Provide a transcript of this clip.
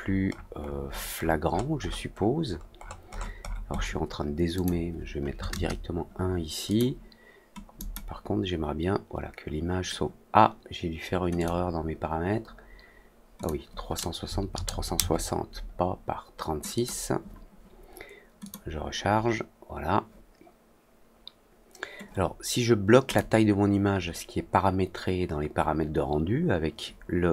plus flagrant, je suppose. Alors je suis en train de dézoomer, je vais mettre directement 1 ici. Par contre j'aimerais bien voilà, que l'image soit... Ah, j'ai dû faire une erreur dans mes paramètres. Ah oui, 360 par 360, pas par 36. Je recharge, voilà. Alors si je bloque la taille de mon image, ce qui est paramétré dans les paramètres de rendu avec